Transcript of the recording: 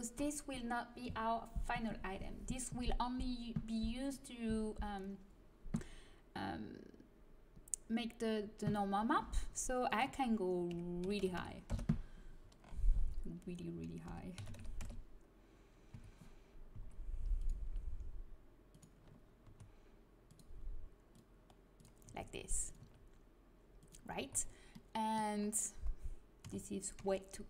This will not be our final item. This will only be used to make the normal map. So I can go really high, really high. Like this, right? And this is way too